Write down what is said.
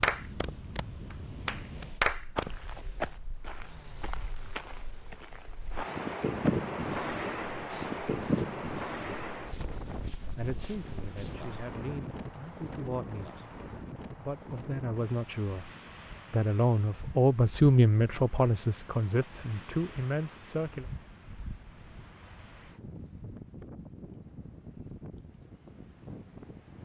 And it seemed to me that she had leaned toward me, but of that I was not sure. That alone of all Barsoomian metropolises consists in 2 immense circular